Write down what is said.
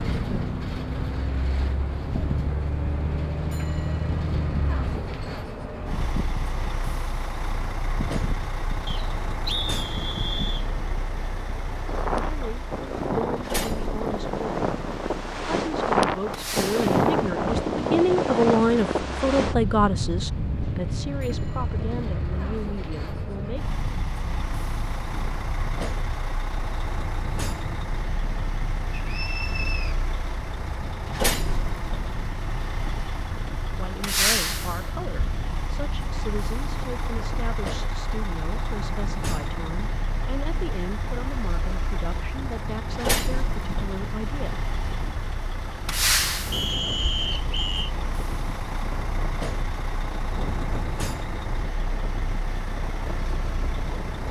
Photoplay goddesses that serious propaganda in the new media will make. White and gray are colored. Such citizens take an established studio for a specified term, and at the end put on the mark of a production that backs up their particular idea.